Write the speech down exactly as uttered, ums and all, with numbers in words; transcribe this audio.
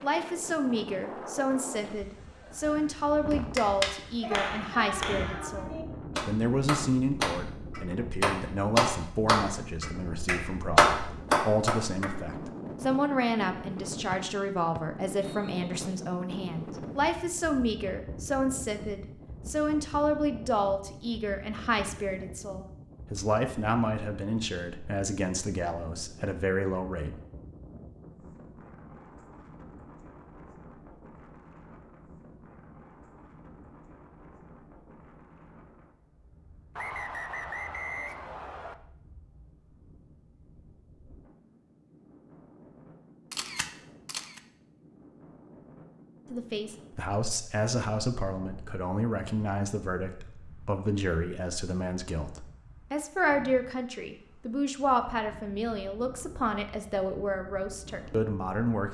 Life is so meager, so insipid, so intolerably dull to eager and high-spirited soul. Then there was a scene in court, and it appeared that no less than four messages had been received from Prague, all to the same effect. Someone ran up and discharged a revolver, as if from Anderson's own hand. Life is so meager, so insipid, so intolerably dull to eager and high-spirited soul. His life now might have been insured, as against the gallows, at a very low rate. To the face. The House, as a House of Parliament, could only recognize the verdict of the jury as to the man's guilt. As for our dear country, the bourgeois paterfamilias looks upon it as though it were a roast turkey. Good modern work